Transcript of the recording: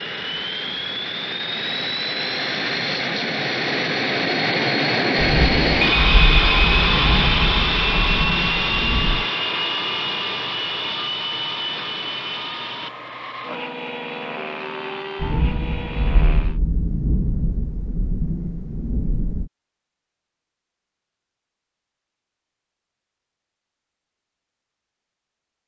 (no speech)